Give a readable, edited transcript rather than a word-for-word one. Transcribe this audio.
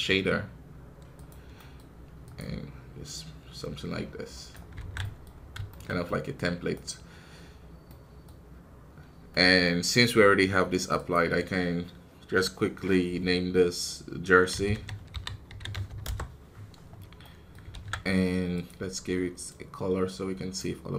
shader, and it's something like this, kind of like a template. And since we already have this applied, I can just quickly name this jersey, and let's give it a color so we can see if all